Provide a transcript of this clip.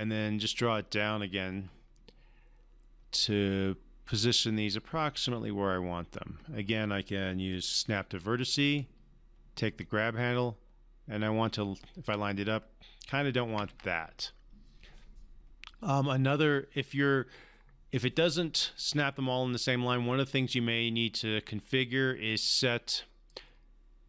and then just draw it down again to position these approximately where I want them. Again, I can use snap to vertice, take the grab handle, and I want to, if I lined it up, kind of don't want that. If it doesn't snap them all in the same line, one of the things you may need to configure is set